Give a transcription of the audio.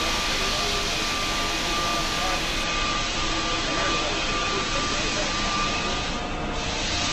(no speech)